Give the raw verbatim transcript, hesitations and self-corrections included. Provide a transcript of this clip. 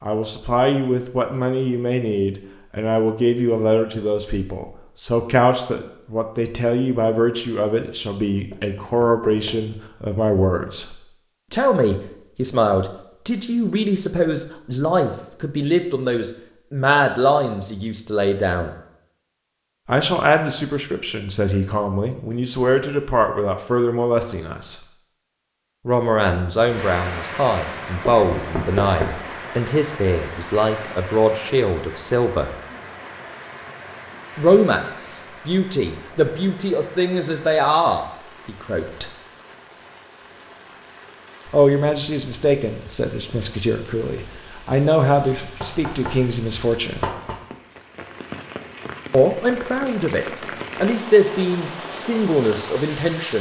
I will supply you with what money you may need, and I will give you a letter to those people, so couched that what they tell you by virtue of it shall be a corroboration of my words. Tell me, he smiled, did you really suppose life could be lived on those mad lines you used to lay down? I shall add the superscription, said he calmly, when you swear to depart without further molesting us. Romoran's own brow was high and bold and benign, and his beard was like a broad shield of silver. Romance, beauty, the beauty of things as they are, he croaked. Oh, your Majesty is mistaken, said this musketeer coolly. I know how to speak to kings in misfortune. Oh, I'm proud of it. At least there's been singleness of intention